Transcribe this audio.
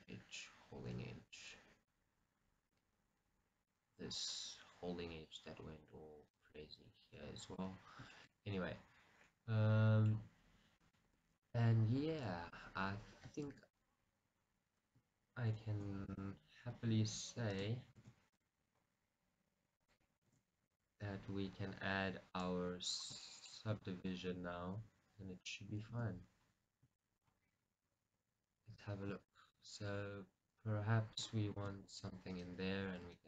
holding edge, this holding edge that went all crazy here as well. Anyway, and yeah, I think I can happily say that we can add our subdivision now, and it should be fine. Let's have a look. So perhaps we want something in there, and we